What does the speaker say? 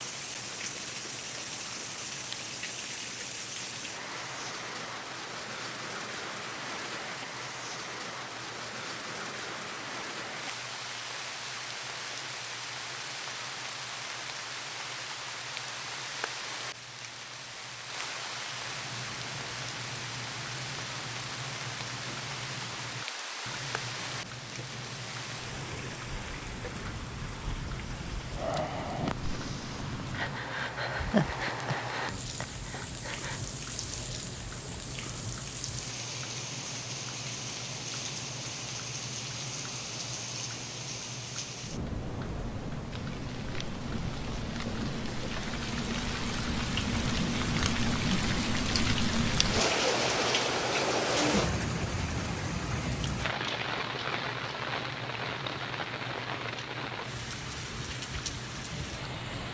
(no speech)